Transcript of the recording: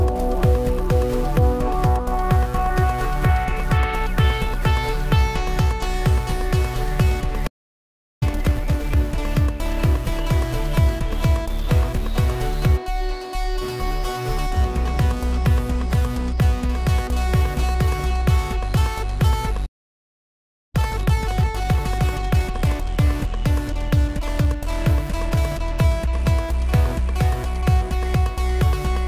(no speech)